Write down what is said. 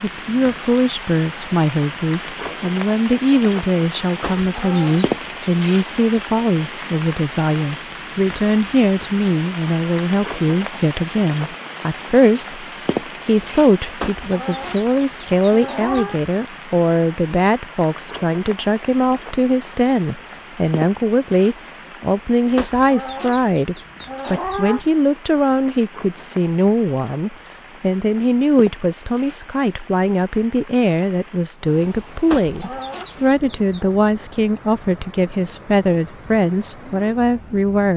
The 2 foolish birds, my herders, and when the evil days shall come upon you, and you see the folly of your desire, return here to me, and I will help you yet again. At first he thought it was a silly, scaly alligator, or the bad fox trying to drag him off to his den, and Uncle Wiggily, opening his eyes, cried. But when he looked around he could see no one, and then he knew it was Tommie's kite flying up in the air that was doing the pulling. Gratitude the wise king offered to give his feathered friends whatever reward